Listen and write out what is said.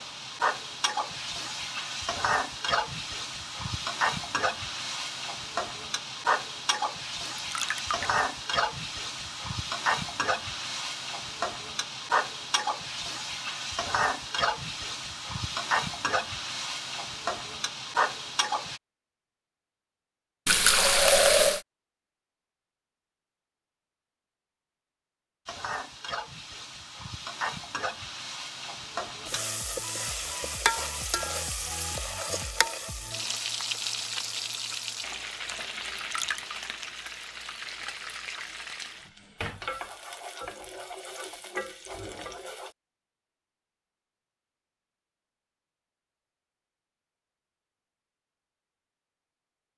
(no speech)